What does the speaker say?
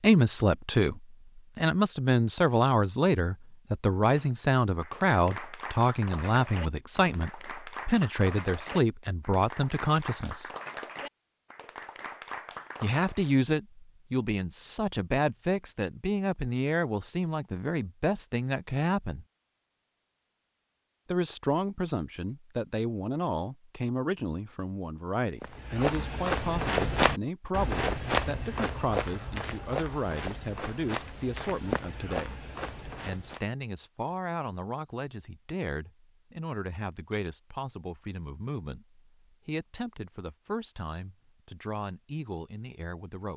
Amos slept too, and it must have been several hours later that the rising sound of a crowd, talking and laughing with excitement, penetrated their sleep and brought them to consciousness. You have to use it. You'll be in such a bad fix that being up in the air will seem like the very best thing that could happen. There is strong presumption that they one and all came originally from one variety, and it is quite possible, nay probable, that different crosses into other varieties have produced the assortment of today. And standing as far out on the rock ledge as he dared, in order to have the greatest possible freedom of movement, he attempted for the first time to draw an eagle in the air with the rope.